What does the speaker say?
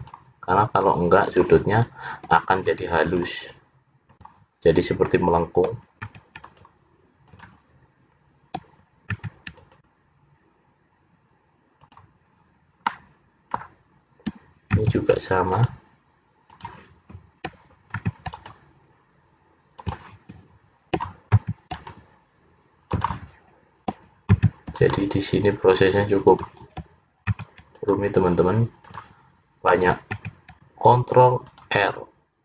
karena kalau enggak sudutnya akan jadi halus, jadi seperti melengkung. Ini juga sama. Jadi di sini prosesnya cukup rumit teman-teman, banyak Ctrl R